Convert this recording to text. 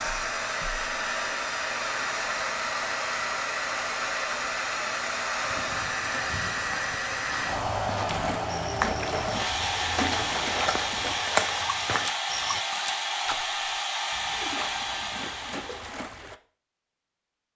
(no speech)